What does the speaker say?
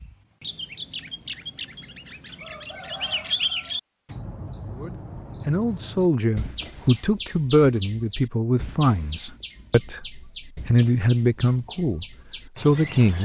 An old soldier who took to burdening the people with fines. But and it had become cool. So the king